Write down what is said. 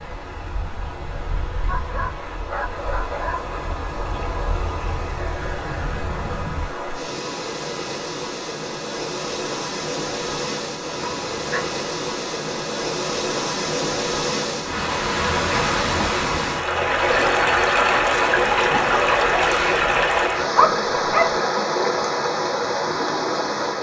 (no speech)